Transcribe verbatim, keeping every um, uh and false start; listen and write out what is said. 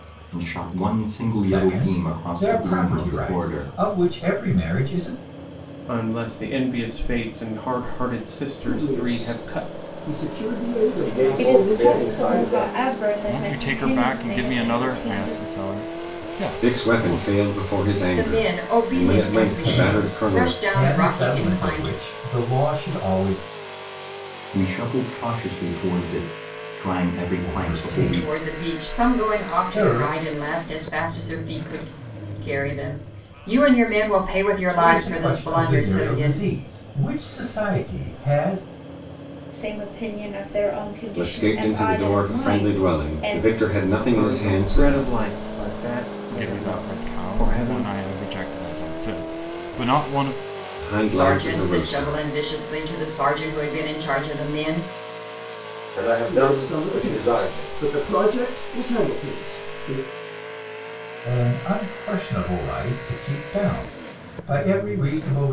and shot one single yellow beam across the gloom of the corridor. Of which every marriage isn't. Unless the envious fates and hard-hearted sisters three have cut. He secured the aid. It is just so, however, that you take her back and give me another? Yes, the seller. Yeah. Dick's weapon failed before his anger. The men, obedient as machines, rushed down the rocky incline. The law should always. We shuffled cautiously towards it, trying every plank before toward the beach, some going off to the right and left as fast as their feet could carry them. You and your men will pay with your lives for this blunder, Sylvian. Which society has same opinion of their own condition? Escaped into the door of a friendly dwelling. The victor had nothing in his hands. Bread of life, like that. Give me that red cow. For heaven, I have rejected as unfit, but not one of. Sergeant, said Shovelin viciously to the sergeant who had been in charge of the men. And I have done some what you desired, but the project was Hamilton's. An unquestionable right to keep down by every reasonable